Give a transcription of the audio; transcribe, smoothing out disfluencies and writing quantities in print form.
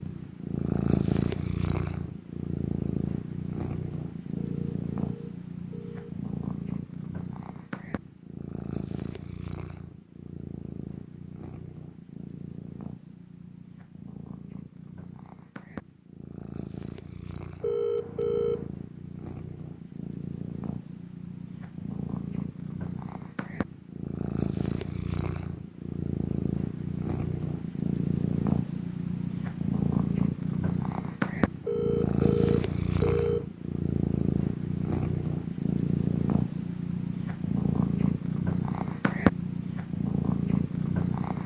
(no speech)